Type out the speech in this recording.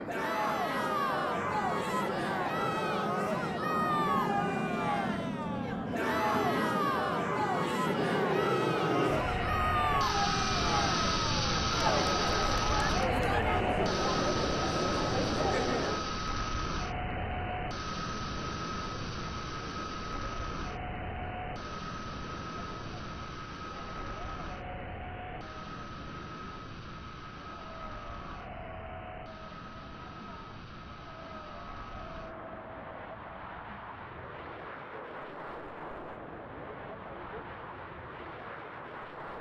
(no speech)